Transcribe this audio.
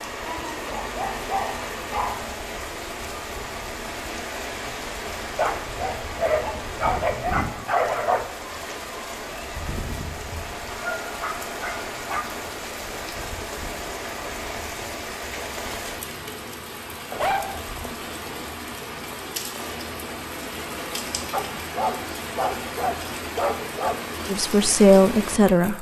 For sale, etc.